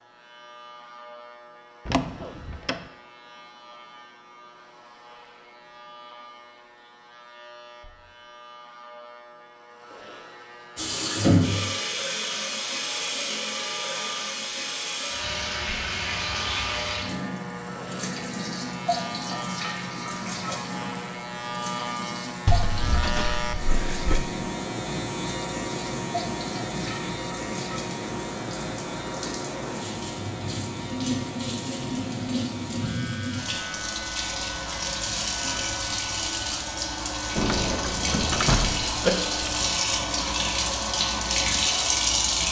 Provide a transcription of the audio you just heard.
(no speech)